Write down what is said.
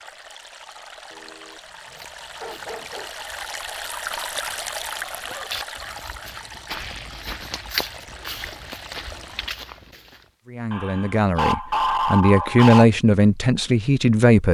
Every angle in the gallery, and the accumulation of intensely heated vapor